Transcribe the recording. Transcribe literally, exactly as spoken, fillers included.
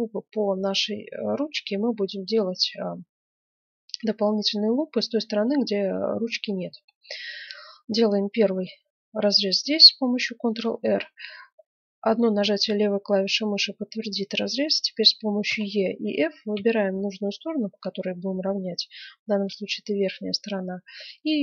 по нашей ручке мы будем делать дополнительные лупы с той стороны, где ручки нет. Делаем первый разрез здесь с помощью контрол эр. Одно нажатие левой клавиши мыши подтвердит разрез. Теперь с помощью Е и F выбираем нужную сторону, по которой будем равнять. В данном случае это верхняя сторона. И